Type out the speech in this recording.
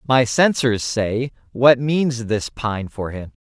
My sensors say, what means this pine for him?